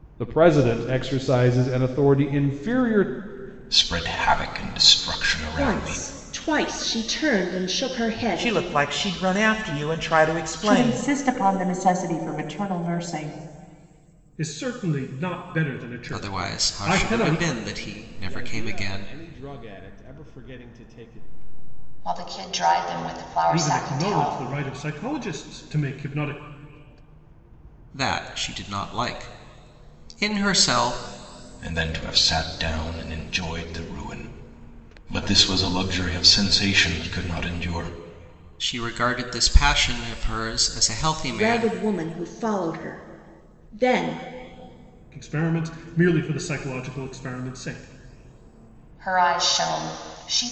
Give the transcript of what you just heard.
The President exercises an authority inferior. Spread havoc and destruction around me. Twice she turned and shook her head. She looked like she'd run after you and try to explain. Should insist upon the necessity for maternal nursing. Is certainly not better than a church. Otherwise, how should it have been that he never came again? Any drug addict ever forgetting to take it. While the kid dried them with the flour sack and towel. Acknowledge the right of psychologists to make hypnotic. That she did not like. In herself. And then to have sat down and enjoyed the ruin. But this was a luxury of sensation that could not endure. She regarded this passion of hers as a healthy man. Ragged woman who followed her. Then. Experiment merely for the psychological experiment's sake. Her eyes shone. She